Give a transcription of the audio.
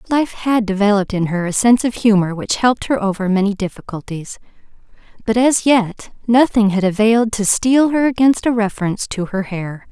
Life had developed in her a sense of humor which helped her over many difficulties. But as yet, nothing had availed to steel her against a reference to her hair.